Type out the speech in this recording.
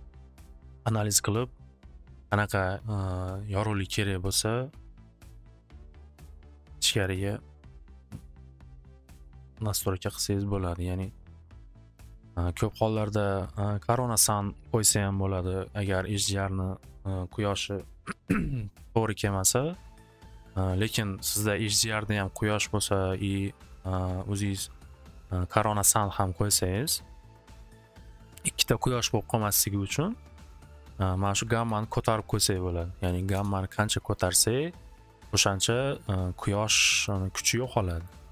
analiz qilib, qanaqa yorug'lik kerak bo'lsa, ichkariga nastroyka qilsangiz bo'ladi. Ya'ni ko'p hollarda Corona Sun qo'ysa ham bo'ladi. Agar HDR-ni quyoshi to'g'ri kelmasa, lekin sizda HDR-da ham quyosh bo'lsa, o'zingiz Corona Sun ham qo'ysangiz, ikkita quyosh bo'lib qolmasligi uchun mana shu gammani ko'tarib qo'ysak bo'ladi. Ya'ni gammani qancha ko'tarsak, o'shancha quyosh kuchi yo'qoladi.